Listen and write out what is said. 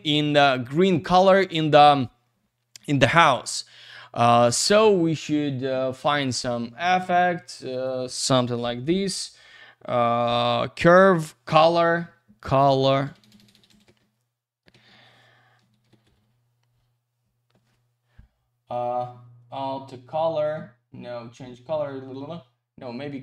in the green color in the house. So we should find some effect, something like this, curve, color. Alter color, no, change color, no, maybe